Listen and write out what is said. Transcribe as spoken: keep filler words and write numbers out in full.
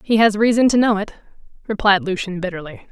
"He has reason to know it," replied Lucian bitterly.